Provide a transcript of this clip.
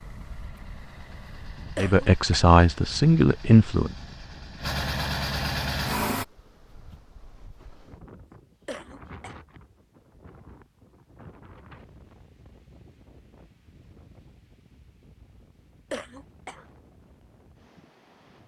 Weber exercised a singular influence.